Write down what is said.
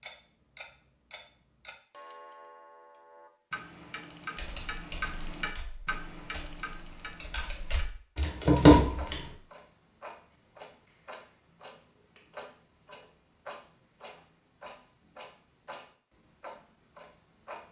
(no speech)